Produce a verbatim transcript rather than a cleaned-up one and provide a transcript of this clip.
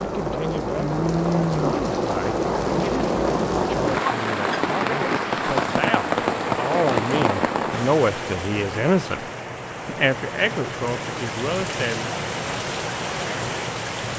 Continue, bro. Sorry. Charging me that car. But now, all men know us that he is innocent. After agriculture is well established,